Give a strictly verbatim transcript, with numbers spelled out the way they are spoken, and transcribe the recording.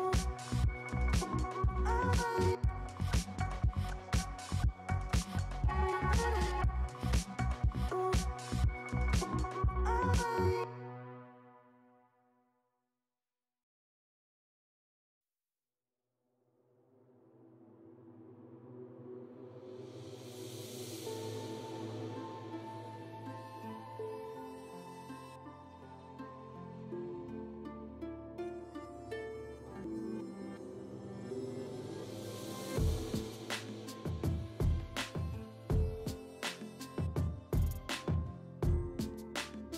(no speech)